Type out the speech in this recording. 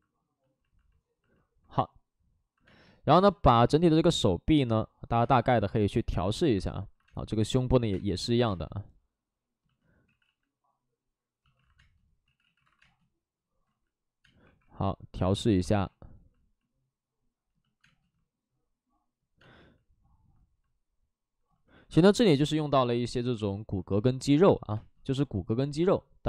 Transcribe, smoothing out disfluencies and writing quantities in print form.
好，然后呢，把整体的这个手臂呢，大家大概的可以去调试一下啊。好，这个胸部呢也是一样的啊。好，调试一下。其实呢，这里就是用到了一些这种骨骼跟肌肉啊，就是骨骼跟肌肉。